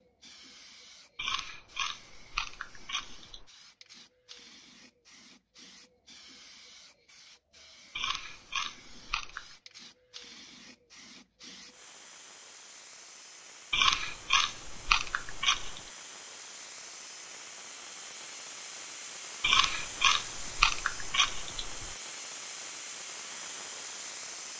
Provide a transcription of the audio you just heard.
(no speech)